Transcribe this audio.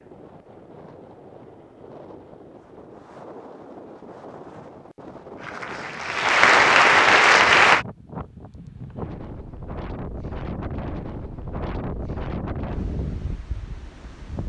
(no speech)